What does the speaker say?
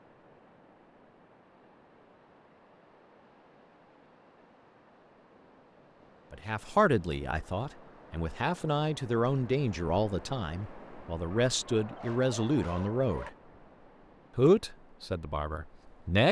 But half-heartedly, I thought, and with half an eye to their own danger all the time, while the rest stood irresolute on the road. "Hoot," said the barber. "Next."